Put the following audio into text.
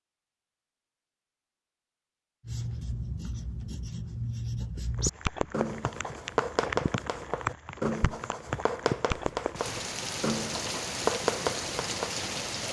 (no speech)